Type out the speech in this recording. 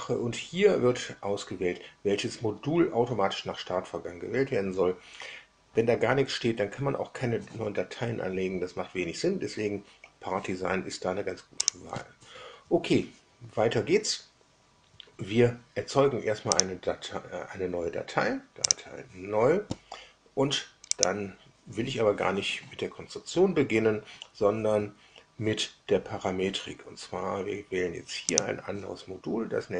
Und hier wird ausgewählt, welches Modul automatisch nach Startvorgang gewählt werden soll. Wenn da gar nichts steht, dann kann man auch keine neuen Dateien anlegen, das macht wenig Sinn, deswegen Part-Design ist da eine ganz gute Wahl. Okay, weiter geht's. Wir erzeugen erstmal eine neue Datei, Datei neu, und dann will ich aber gar nicht mit der Konstruktion beginnen, sondern mit der Parametrik. Und zwar, wir wählen jetzt hier ein anderes Modul, das nennt